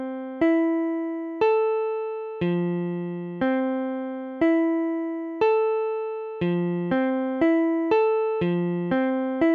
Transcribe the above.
(no speech)